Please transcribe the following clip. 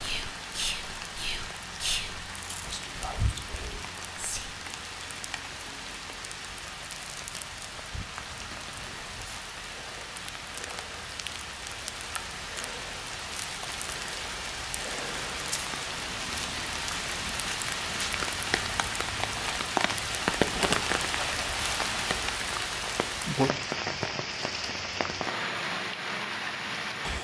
What?